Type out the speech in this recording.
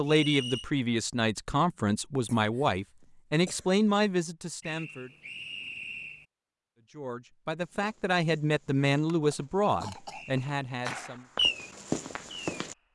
The lady of the previous night's conference was my wife, and explained my visit to Stamford, George, by the fact that I had met the man Lewis abroad and had had some...